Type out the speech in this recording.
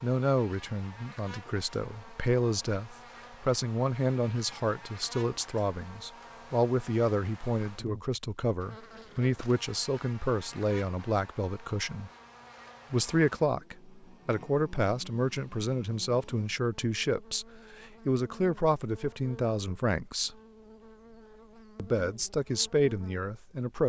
"No, no," returned Monte Cristo, pale as death, pressing one hand on his heart to still its throbbings, while with the other he pointed to a crystal cover, beneath which a silken purse lay on a black velvet cushion. It was 3 o'clock. At 1:15 a merchant presented himself to insure 2 ships. It was a clear profit of 15,000 francs. The bed, stuck his spade in the earth, and approached.